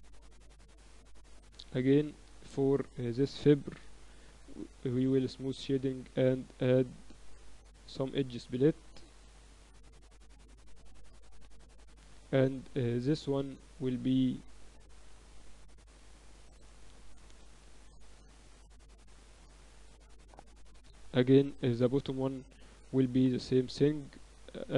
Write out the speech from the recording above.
Again, for this fiber we will smooth shading and add some edge split, and this one will be again the bottom one will be the same thing.